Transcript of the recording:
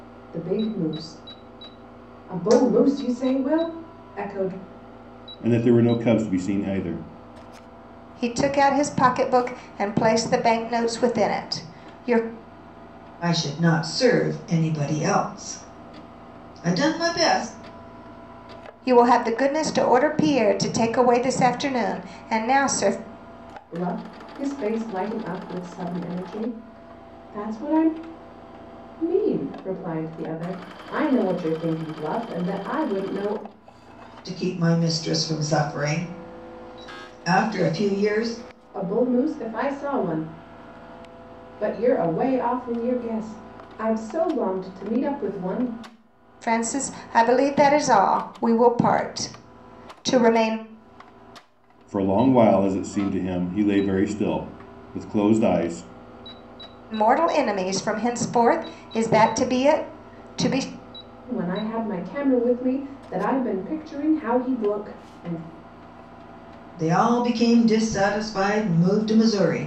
The big moose. A bull moose, you say, Will? Echoed. And that there were no cubs to be seen either. He took out his pocketbook and placed the banknotes within it. I should not serve anybody else. I've done my best. You will have the goodness to order Pierre to take away this afternoon. And now, sir. Well, his face lighting up with sudden energy. That's what I mean, replied the other. I know what you're thinking, Fluff, and that I wouldn't know. To keep my mistress from suffering. After a few years. A bull moose if I saw one. But you're away off in your guess. I've so longed to meet up with one. Francis, I believe that is all. We will part. To remain. For a long while, as it seemed to him, he lay very still, with closed eyes. Mortal enemies from henceforth, is that to be it? To be. When I had my camera with me, that I've been picturing how he'd look, and they all became dissatisfied and moved to Missouri.